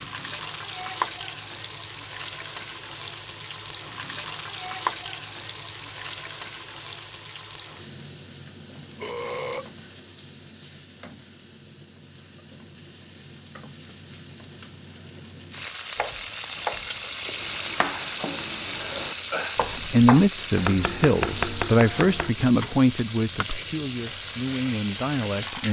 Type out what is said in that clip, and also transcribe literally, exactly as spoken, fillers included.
In the midst of these hills that I first become acquainted with the peculiar New England dialect